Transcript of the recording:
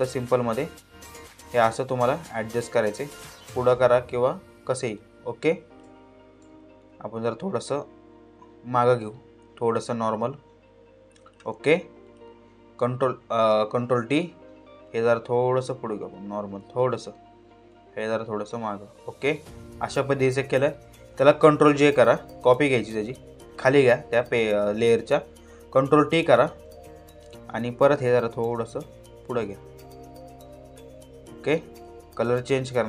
सिंपलमध्ये हे असं तुम्हाला ॲडजस्ट करायचे, पुढं करा किंवा कसेही. ओके, आपण जर थोडंसं मागं घेऊ, थोडंसं नॉर्मल. Okay, control T. हे जरा थोडंसं पुढे घेऊ नॉर्मल, थोडंसं हे जरा थोडंसं मागं. ओके, अशा पद्धतीचं केलं. त्याला कंट्रोल जे करा, कॉपी घ्यायची त्याची, खाली घ्या त्या लेअरच्या, कंट्रोल टी करा आणि परत हे जरा थोडंसं पुढं घ्या. ओके, कलर चेंज करा.